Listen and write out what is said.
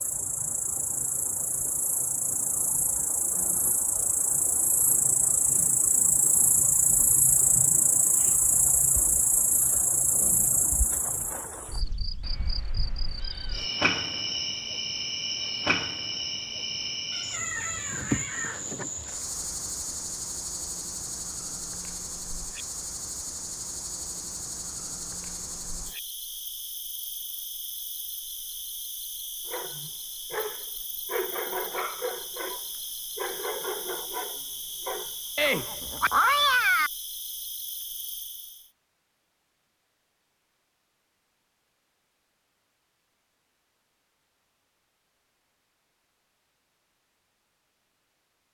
(no speech)